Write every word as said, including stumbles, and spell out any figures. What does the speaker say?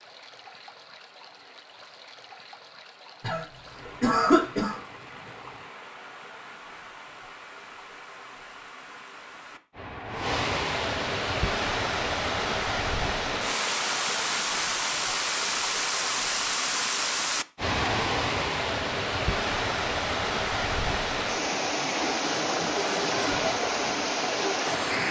(no speech)